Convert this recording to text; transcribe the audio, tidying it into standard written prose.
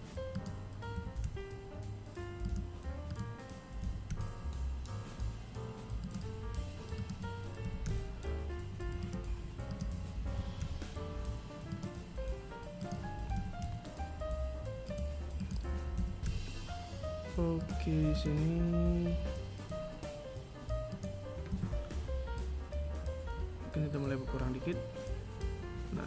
Oke, di sini mungkin kita mulai berkurang dikit. Nah,